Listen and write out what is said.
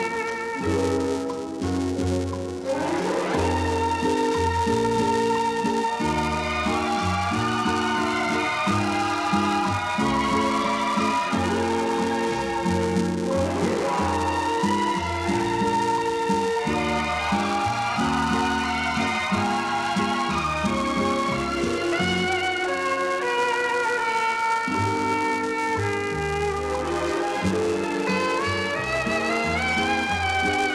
(no speech)